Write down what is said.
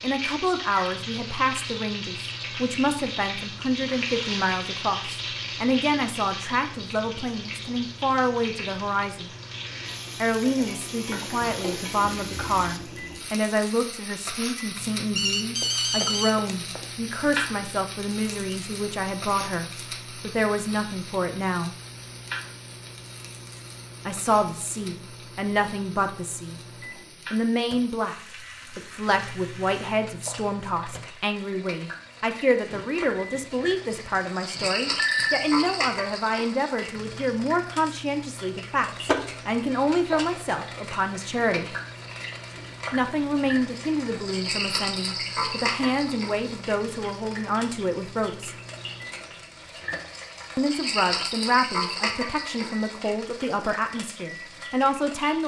In a couple of hours we had passed the ranges, which must have been some 150 miles across, and again I saw a tract of level plain extending far away to the horizon. Aralina was sleeping quietly at the bottom of the car, and as I looked at her sweet and saintly beauty, I groaned and cursed myself for the misery into which I had brought her, but there was nothing for it now. I saw the sea, and nothing but the sea. In the main black, but flecked with white heads of storm-tossed, angry wave. I fear that the reader will disbelieve this part of my story, yet in no other have I endeavored to adhere more conscientiously to facts, and can only throw myself upon his charity. Nothing remained to hinder the balloon from ascending, but the hands and weight of those who were holding on to it with ropes. Abundance of rugs and wrappings as protection from the cold of the upper atmosphere, and also 10